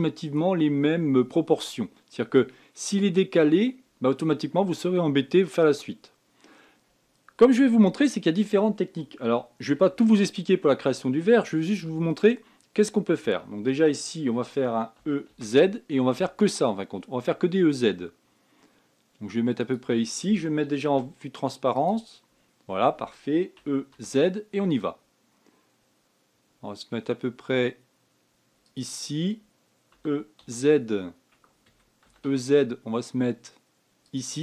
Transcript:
approximativement les mêmes proportions. C'est-à-dire que s'il est décalé, automatiquement vous serez embêté de faire la suite. Comme je vais vous montrer, c'est qu'il y a différentes techniques. Alors, je ne vais pas tout vous expliquer pour la création du verre, je vais juste vous montrer qu'est-ce qu'on peut faire. Donc déjà ici, on va faire un EZ et on va faire que ça en fin de compte. On va faire que des EZ. Donc je vais mettre à peu près ici, je vais mettre déjà en vue transparence. Voilà, parfait, EZ et on y va. On va se mettre à peu près ici, EZ, on va se mettre ici.